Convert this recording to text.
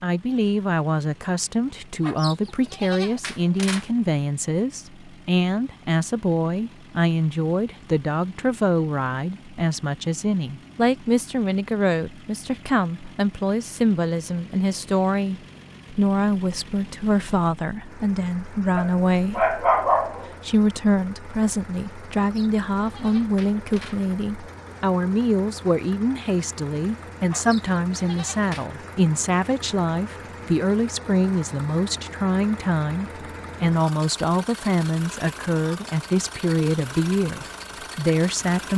I believe I was accustomed to all the precarious Indian conveyances, and as a boy, I enjoyed the dog travaux ride as much as any. Like Mr. Minnigerode, Mr. Kemp employs symbolism in his story. Nora whispered to her father and then ran away. She returned presently, dragging the half-unwilling cook lady. Our meals were eaten hastily and sometimes in the saddle. In savage life, the early spring is the most trying time, and almost all the famines occurred at this period of the year. There sat the